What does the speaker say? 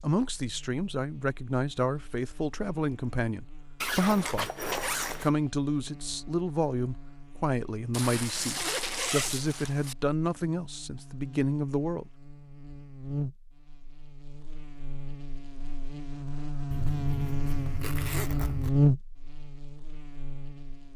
Amongst these streams, I recognized our faithful traveling companion, the Hansbach, coming to lose its little volume quietly in the mighty sea, just as if it had done nothing else since the beginning of the world.